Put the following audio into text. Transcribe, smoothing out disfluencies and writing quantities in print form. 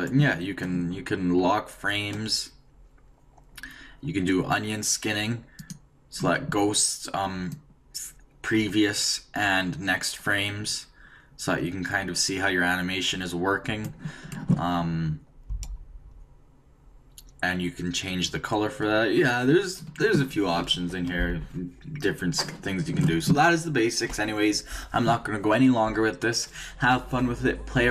But yeah, you can lock frames. You can do onion skinning, so that ghosts previous and next frames, so that you can kind of see how your animation is working. And you can change the color for that. Yeah, there's a few options in here, different things you can do. So that is the basics. Anyways, I'm not going to go any longer with this. Have fun with it. Play